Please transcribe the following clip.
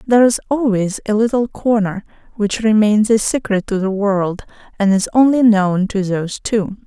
There is always a little corner which remains a secret to the world and is only known to those two.